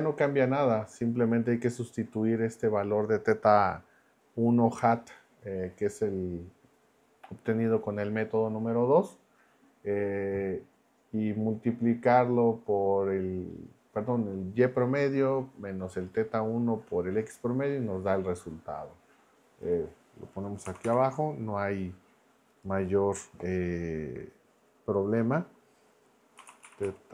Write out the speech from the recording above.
No cambia nada, simplemente hay que sustituir este valor de θ 1 hat, que es el obtenido con el método número 2, y multiplicarlo por el y promedio menos el θ 1 por el x promedio y nos da el resultado. Lo ponemos aquí abajo, no hay mayor problema.